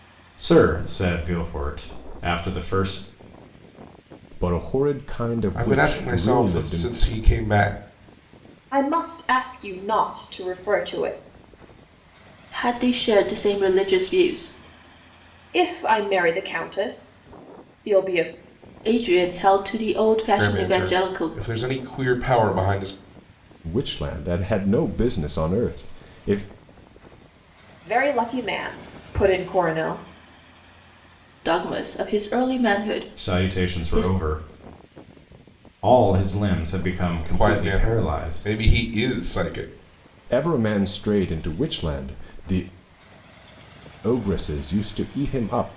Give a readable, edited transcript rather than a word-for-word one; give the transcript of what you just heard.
"Sir," said Villefort, after the first, "but a horrid kind of I've been asking myself since he came back." "I must ask you not to refer to it." "Had they shared the same religious views?" "If I marry the Countess, you'll be a..." Adrian held to the old-fashioned evangelical. If there's any queer power behind this witchland that had no business on Earth, if... "Very lucky man," put in Coronel. Dogmas of his early manhood. Salutations were over. All his limbs had become completely paralyzed. Maybe he is psychic. Ever a man strayed into witchland, the ogresses used to eat him up